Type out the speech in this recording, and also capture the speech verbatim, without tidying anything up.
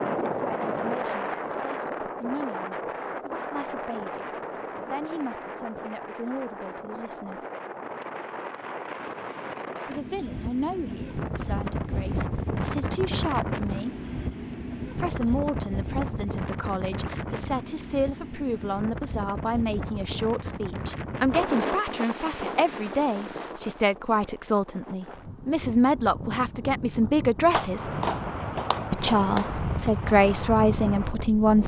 inside information that it was safe to put the money on it. It went like a baby. So then he muttered something that was inaudible to the listeners. He's a villain, I know he is, sighed Grace, but he's too sharp for me. Professor Morton, the president of the college, had set his seal of approval on the bazaar by making a short speech. I'm getting fatter and fatter every day, she said quite exultantly. Missus Medlock will have to get me some bigger dresses. Child, said Grace, rising and putting one